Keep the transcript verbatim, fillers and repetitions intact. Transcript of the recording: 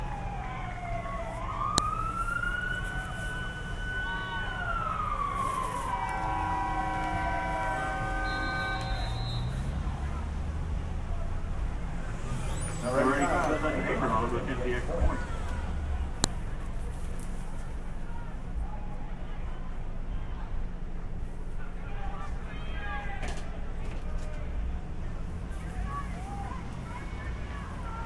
(no speech)